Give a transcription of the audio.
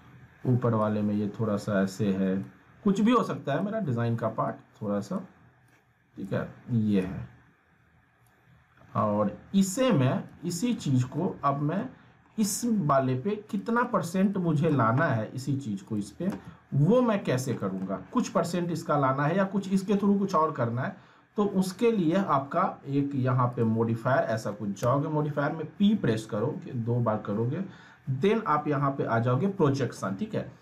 ऊपर वाले में ये थोड़ा सा ऐसे है, कुछ भी हो सकता है मेरा डिज़ाइन का पार्ट थोड़ा सा, ठीक है, ये है। और इसे मैं इसी चीज़ को अब मैं इस वाले पे कितना % मुझे लाना है, इसी चीज़ को इस पे, वो मैं कैसे करूँगा। कुछ % इसका लाना है या कुछ इसके थ्रू कुछ और करना है, तो उसके लिए आपका एक यहाँ पे मॉडिफायर ऐसा कुछ जाओगे, मॉडिफायर में P प्रेस करोगे, 2 बार करोगे, देन आप यहाँ पे आ जाओगे प्रोजेक्शन, ठीक है।